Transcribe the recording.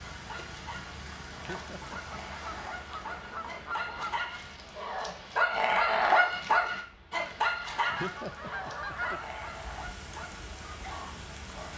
(no speech)